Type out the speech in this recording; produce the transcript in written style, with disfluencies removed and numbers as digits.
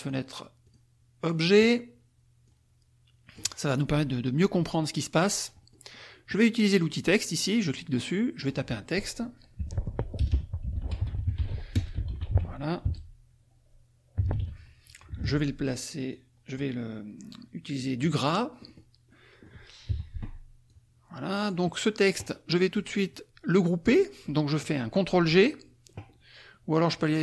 fenêtre objet. Ça va nous permettre de mieux comprendre ce qui se passe. Je vais utiliser l'outil texte ici, je clique dessus, je vais taper un texte. Voilà. Je vais le placer, je vais utiliser du gras. Voilà, donc ce texte, je vais tout de suite le grouper, donc je fais un CTRL-G, ou alors je peux aller